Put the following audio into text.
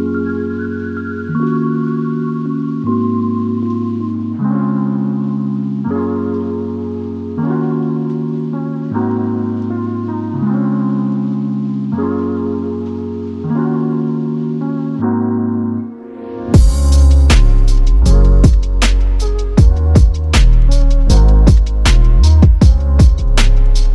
(no speech)